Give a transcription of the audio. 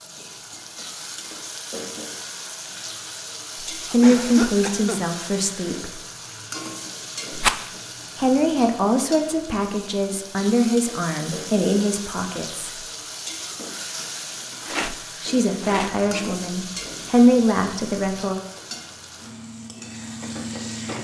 Henry composed himself for sleep. Henry had all sorts of packages under his arm and in his pockets. "She's a fat Irish woman," Henry laughed at the riffle.